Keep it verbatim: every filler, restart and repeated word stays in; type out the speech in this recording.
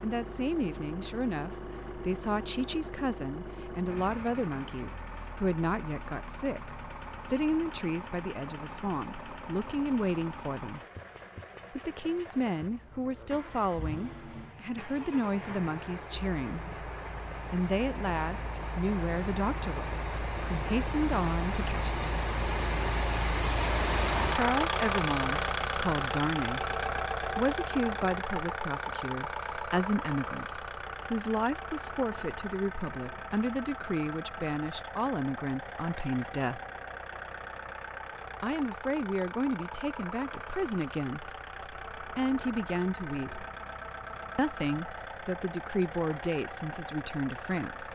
And that same evening, sure enough, they saw Chi-Chi's cousin and a lot of other monkeys, who had not yet got sick, sitting in the trees by the edge of a swamp, looking and waiting for them. But the king's men, who were still following, had heard the noise of the monkeys cheering, and they at last knew where the doctor was, and hastened on to catch him. Charles Egremont, called Darnay, was accused by the public prosecutor as an emigrant, whose life was forfeit to the Republic under the decree which banished all emigrants on pain of death. "I am afraid we are going to be taken back to prison again," and he began to weep. Nothing that the decree bore date since his return to France.